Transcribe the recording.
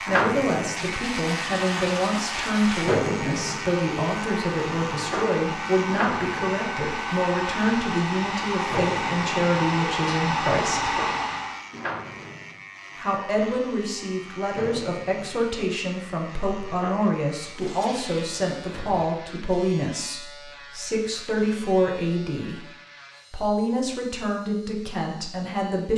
Nevertheless, the people, having been once turned to wickedness, though the authors of it were destroyed, would not be corrected, nor return to the unity of faith and charity which is in Christ. How Edwin received letters of exhortation from Pope Honorius, who also sent the Paul to Paulinus. 634 AD. Paulinus returned into Kent and had the